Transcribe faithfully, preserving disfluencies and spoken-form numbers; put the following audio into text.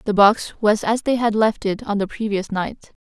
The box was as they had left it on the previous night.